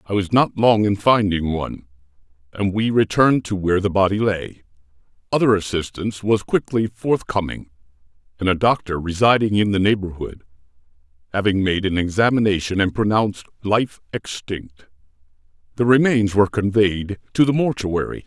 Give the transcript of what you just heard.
I was not long in finding one, and we returned to where the body lay. Other assistance was quickly forthcoming, and a doctor residing in the neighborhood, having made an examination and pronounced life extinct. The remains were conveyed to the mortuary,